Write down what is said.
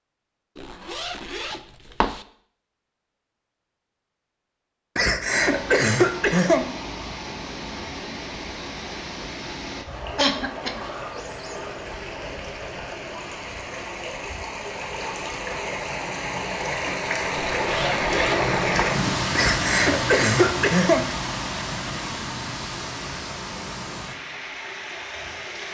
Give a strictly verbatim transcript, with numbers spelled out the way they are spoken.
(no speech)